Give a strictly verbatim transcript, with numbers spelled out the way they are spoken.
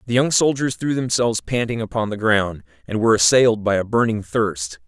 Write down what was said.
The young soldiers threw themselves panting upon the ground, and were assailed by a burning thirst.